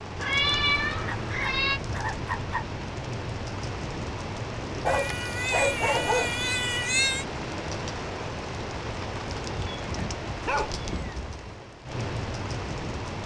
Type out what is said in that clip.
(no speech)